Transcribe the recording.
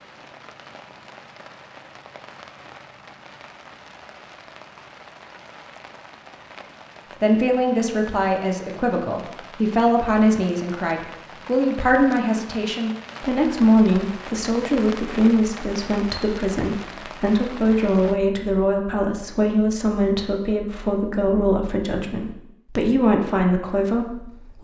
Then feeling this reply as equivocal, he fell upon his knees and cried, "Will you pardon my hesitation?" The next morning the soldier with the green whiskers went to the prison, and took Roger away to the royal palace, where he was summoned to appear before the girl ruler for judgment. "But you won't find the clover.